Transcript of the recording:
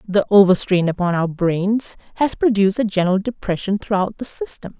The overstrain upon our brains has produced a general depression throughout the system.